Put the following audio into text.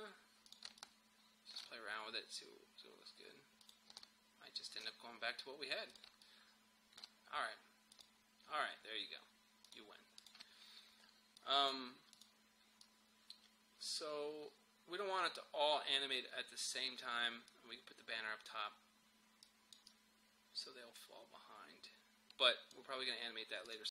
Just play around with it, see what looks good. Might just end up going back to what we had. Alright. Alright, there you go. You win. So we don't want it to all animate at the same time. We can put the banner up top so they'll fall behind. But we're probably going to animate that later.